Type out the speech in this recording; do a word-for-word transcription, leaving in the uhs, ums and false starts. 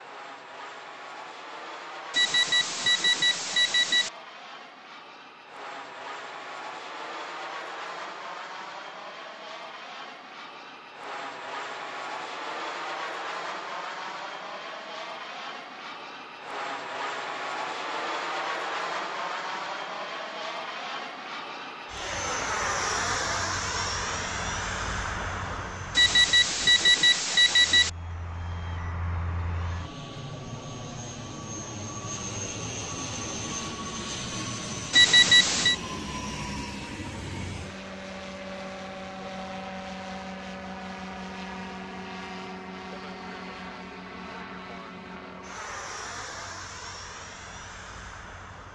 (no speech)